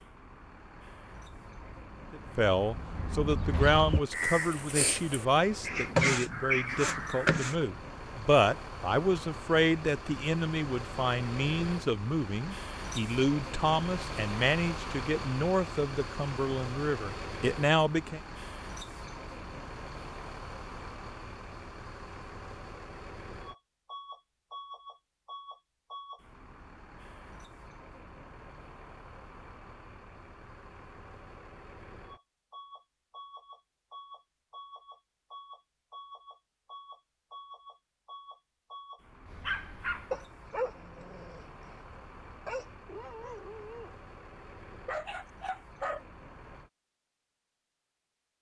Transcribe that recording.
It fell so that the ground was covered with a sheet of ice that made it very difficult to move. But I was afraid that the enemy would find means of moving, elude Thomas, and manage to get north of the Cumberland River. It now became